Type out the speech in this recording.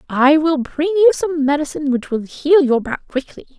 I will bring you some medicine which will heal your back quickly.